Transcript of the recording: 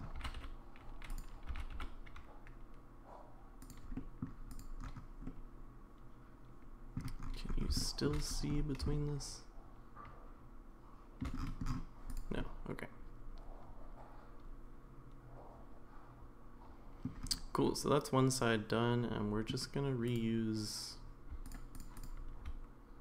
Can you still see between this? No, okay. Cool, so that's one side done, and we're just gonna reuse